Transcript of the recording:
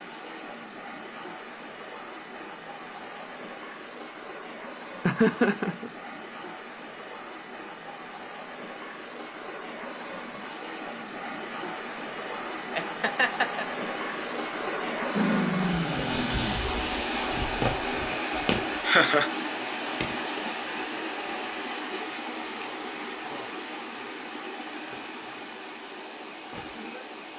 (no speech)